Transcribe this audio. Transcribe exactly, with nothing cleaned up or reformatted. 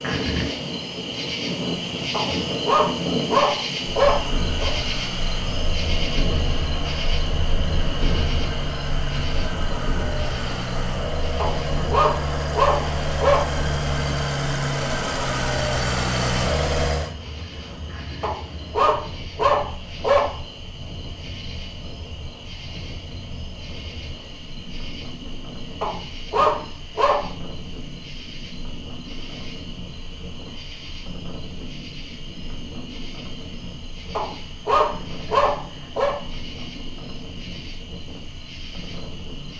(no speech)